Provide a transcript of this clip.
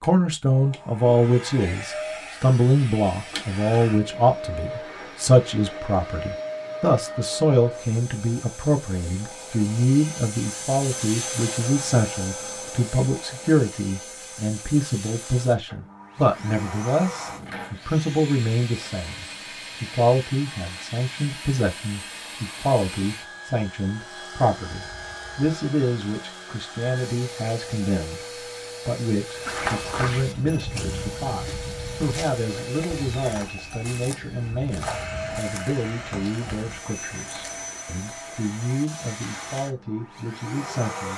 cornerstone of all which is, stumbling block of all which ought to be, such is property. Thus the soil came to be appropriated through need of the equality which is essential to public security and peaceable possession. But nevertheless, the principle remained the same. Equality had sanctioned possession, equality sanctioned property. This it is which Christianity has condemned, but which its ignorant ministers defy, who have as little desire to study nature and man as ability to read their scriptures, and the need of the equality which is essential